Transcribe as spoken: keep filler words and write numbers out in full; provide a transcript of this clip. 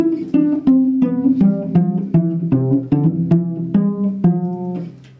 (no speech)